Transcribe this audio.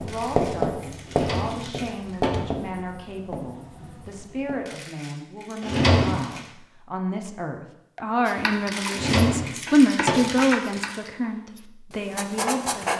We're all darkened, all the shame of which men are capable. The spirit of man will remain alive on this earth. Are in revolutions swimmers who go against the current. They are the oppressors.